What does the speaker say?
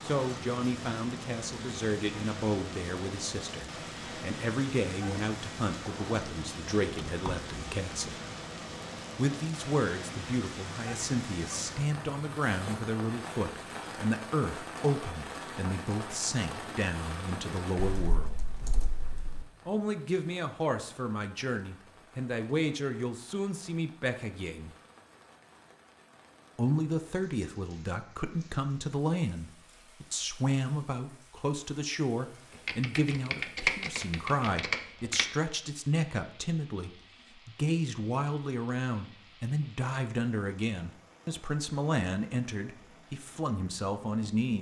So Johnny found the castle deserted and abode there with his sister, and every day went out to hunt with the weapons the Draken had left in the castle. With these words, the beautiful Hyacinthia stamped on the ground with her little foot, and the earth opened, and they both sank down into the lower world. Only give me a horse for my journey, and I wager you'll soon see me back again. Only the 30th little duck couldn't come to the land. It swam about close to the shore, and giving out a piercing cry, it stretched its neck up timidly, gazed wildly around, and then dived under again. As Prince Milan entered, he flung himself on his knees.